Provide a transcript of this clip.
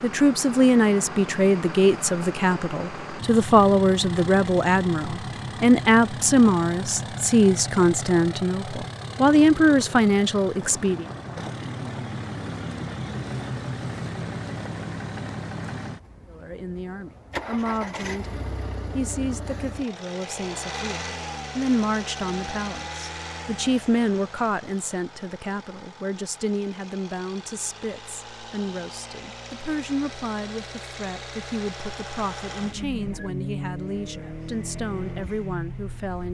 The troops of Leonidas betrayed the gates of the capital to the followers of the rebel admiral, and Apsimarus seized Constantinople. While the emperor's financial expedient in the army, a mob joined him. He seized the cathedral of St. Sophia, and then marched on the palace. The chief men were caught and sent to the capital, where Justinian had them bound to spits and roasted. The Persian replied with the threat that he would put the prophet in chains when he had leisure, and stoned everyone who fell in